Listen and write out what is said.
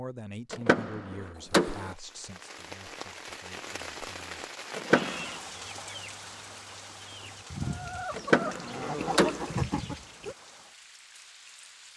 More than 1,800 years have passed since the death of